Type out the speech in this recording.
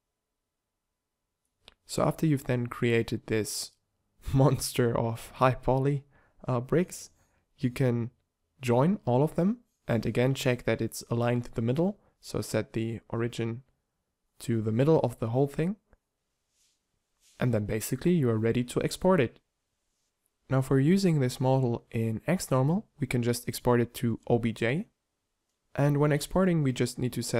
So after you've then created this monster of high poly bricks, you can join all of them and again check that it's aligned to the middle. So set the origin to the middle of the whole thing. And then basically you are ready to export it. Now for using this model in XNormal, we can just export it to OBJ. And when exporting, we just need to set